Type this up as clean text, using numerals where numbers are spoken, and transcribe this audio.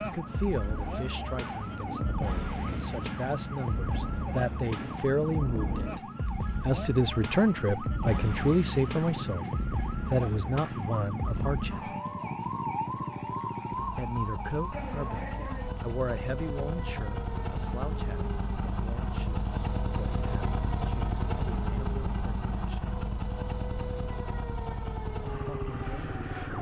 You could feel the fish striking against the bowl in such vast numbers that they fairly moved it. As to this return trip, I can truly say for myself that it was not one of hardship. I had neither coat nor blanket. I wore a heavy woolen shirt, a slouch hat, and worn shoes.